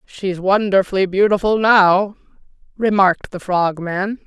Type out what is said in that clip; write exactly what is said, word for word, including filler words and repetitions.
"She's wonderfully beautiful now," remarked the Frogman.